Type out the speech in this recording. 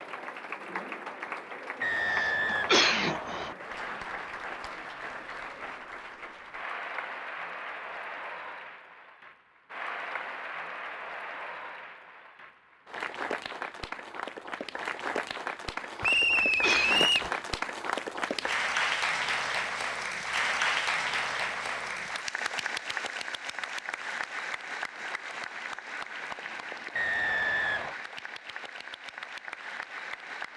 (no speech)